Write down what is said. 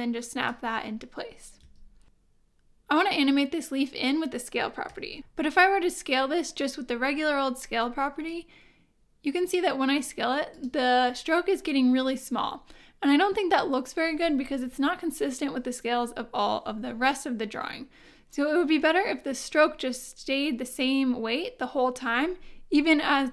then just snap that into place. I want to animate this leaf in with the scale property, but if I were to scale this just with the regular old scale property, you can see that when I scale it, the stroke is getting really small. And I don't think that looks very good because it's not consistent with the scales of all of the rest of the drawing. So it would be better if the stroke just stayed the same weight the whole time, even as